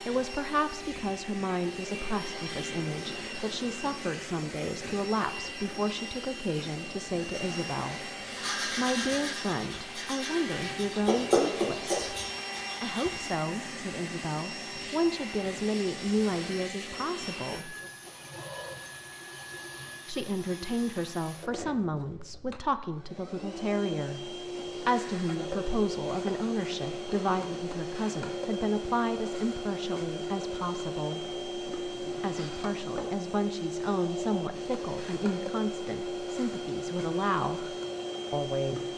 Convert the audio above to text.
It was perhaps because her mind was oppressed with this image that she suffered some days to elapse before she took occasion to say to Isabel, "My dear friend, I wonder if you're growing faithless." "I hope so," said Isabel. "One should get as many new ideas as possible." She entertained herself for some moments with talking to the little terrier, as to whom the proposal of an ownership divided with her cousin had been applied as impartially as possible, as impartially as Bunchy's own somewhat fickle and inconstant sympathies would allow. Always